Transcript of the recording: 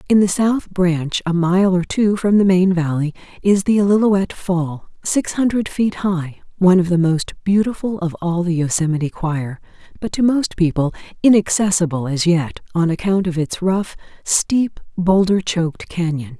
In the South Branch, a mile or two from the main valley, is the Illilouette Fall, 600 feet high, one of the most beautiful of all the Yosemite choir, but to most people inaccessible as yet on account of its rough, steep, boulder-choked canyon.